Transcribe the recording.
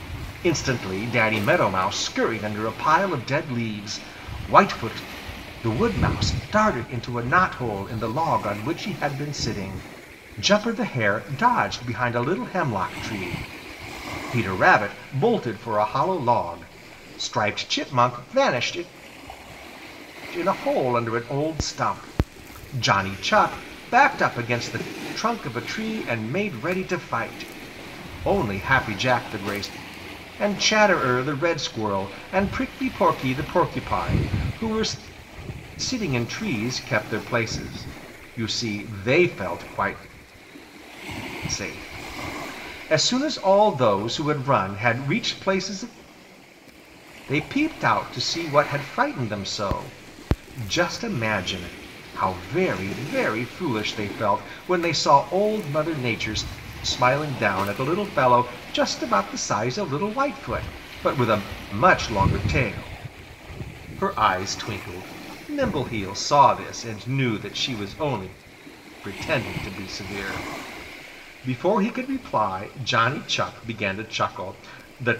Instantly Danny Meadow Mouse scurried under a pile of dead leaves. Whitefoot the Wood Mouse darted into a knothole in the log on which he had been sitting. Jumper the Hare dodged behind a little hemlock tree. Peter Rabbit bolted for a hollow log. Striped Chipmunk vanished in a hole under an old stump. Johnny Chuck backed up against the trunk of a tree and made ready to fight. Only Happy Jack the Gray and Chatterer the Red Squirrel and Prickly Porky the Porcupine, who were sitting in trees, kept their places. You see, they felt quite safe. As soon as all those who had run had reached places, they peeped out to see what had frightened them so. Just imagine how very, very foolish they felt when they saw Old Mother Nature smiling down at a little fellow just about the size of little Whitefoot, but with a much longer tail. Her eyes twinkled. Nimbleheels saw this and knew that she was only pretending to be severe. Before he could reply, Johnny Chuck began to chuckle. The